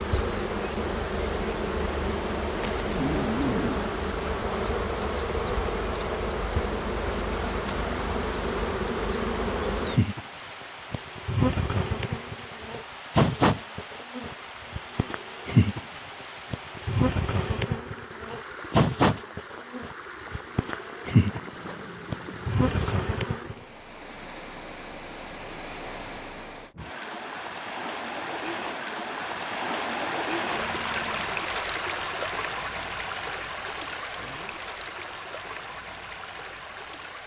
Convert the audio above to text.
(no speech)